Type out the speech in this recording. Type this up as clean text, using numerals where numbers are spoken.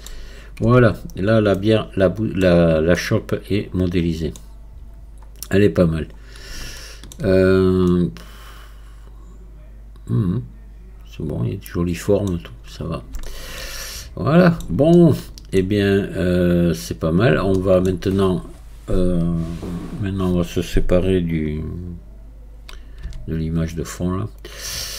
Voilà, et là la bière, la chope est modélisée. Elle est pas mal. C'est bon, il y a de jolies formes, tout, ça va. Voilà, bon, eh bien, c'est pas mal. On va maintenant, on va se séparer de l'image de fond là.